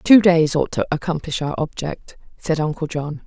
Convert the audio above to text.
2 days ought to accomplish our object, said Uncle John.